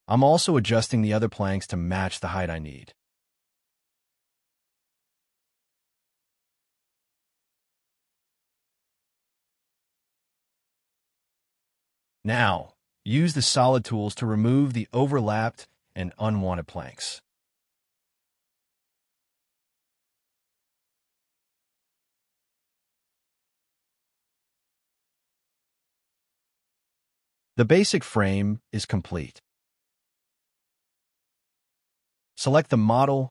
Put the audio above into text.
I'm also adjusting the other planks to match the height I need. Now, use the solid tools to remove the overlapped and unwanted planks. The basic frame is complete. Select the model